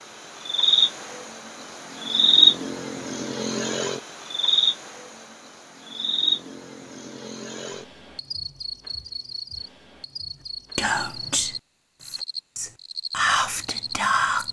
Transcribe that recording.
Goat After Dark.